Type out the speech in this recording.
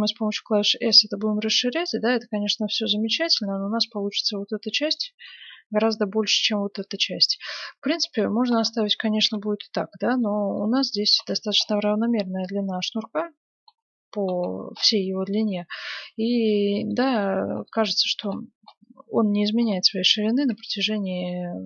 Мы с помощью клавиши S это будем расширять. И да, это, конечно, все замечательно, но у нас получится вот эта часть гораздо больше, чем вот эта часть. В принципе, можно оставить, конечно, будет и так, да, но у нас здесь достаточно равномерная длина шнурка по всей его длине. И да, кажется, что он не изменяет своей ширины на протяжении